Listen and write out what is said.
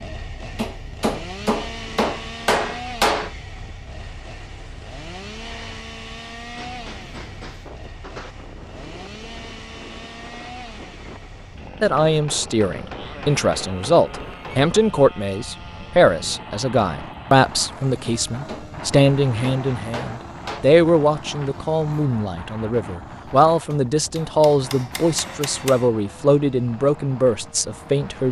That I am steering. Interesting result. Hampton Court Maze, Paris as a guide. Raps from the casement, standing hand in hand. They were watching the calm moonlight on the river, while from the distant halls the boisterous revelry floated in broken bursts of faint